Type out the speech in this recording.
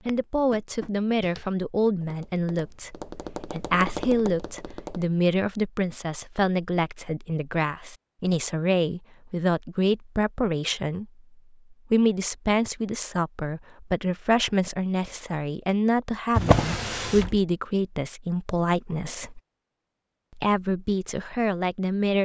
And the poet took the mirror from the old man and looked. And as he looked, the mirror of the princess fell neglected in the grass. In his array, without great preparation, we may dispense with the supper, but refreshments are necessary, and not to have them would be the greatest impoliteness. Ever be to her like the mirror